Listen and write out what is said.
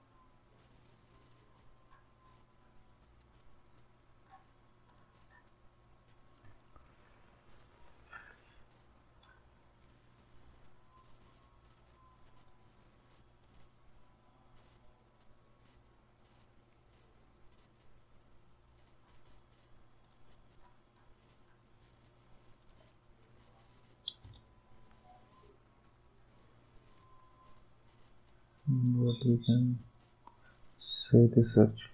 What we can say the search.